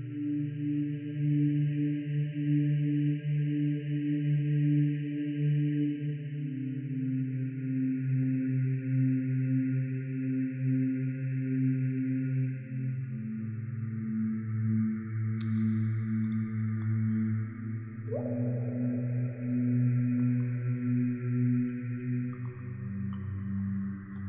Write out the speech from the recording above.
(no speech)